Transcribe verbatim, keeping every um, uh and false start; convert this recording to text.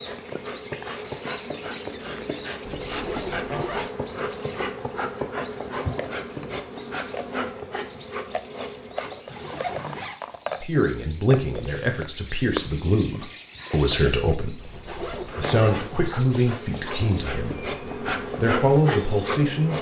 peering and blinking in their efforts to pierce the gloom. The door was heard to open. The sound of quick-moving feet came to him. There followed the pulsations